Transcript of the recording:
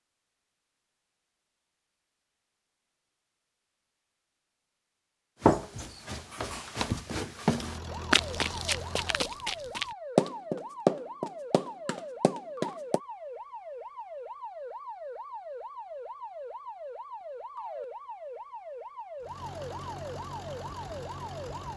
(no speech)